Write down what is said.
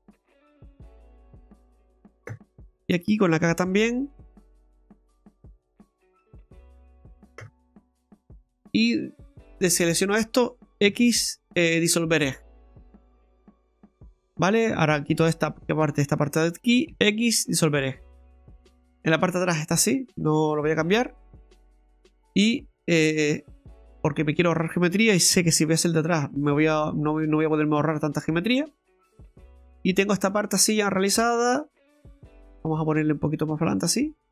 Y aquí con la caja también. Y deselecciono esto, X, disolveré. Vale, ahora quito esta parte de aquí, X, disolveré. En la parte de atrás está así, no lo voy a cambiar. Y porque me quiero ahorrar geometría y sé que si voy a hacer de atrás no voy a poderme ahorrar tanta geometría. Y tengo esta parte así ya realizada. Vamos a ponerle un poquito más para adelante así.